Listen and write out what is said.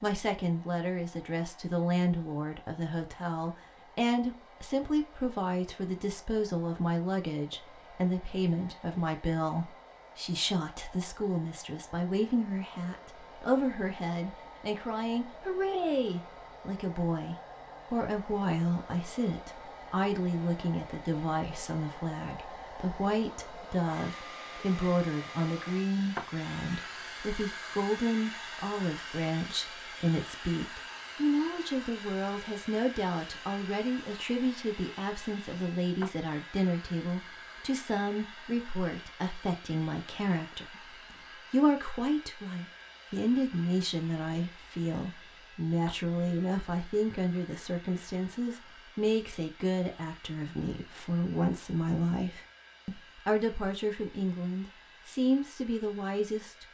My second letter is addressed to the landlord of the hotel, and simply provides for the disposal of my luggage and the payment of my bill." She shocked the schoolmistress by waving her hat over her head and crying "Hooray!" like a boy. For a while I sit idly looking at the device on the flag, the white dove embroidered on the green ground with a golden olive branch in its beak. Your knowledge of the world has no doubt already attributed the absence of the ladies at our dinner table to some report affecting my character. You are quite right. The indignation that I feel, naturally enough, I think, under the circumstances, makes a good actor of me for once in my life. Our departure from England seems to be the wisest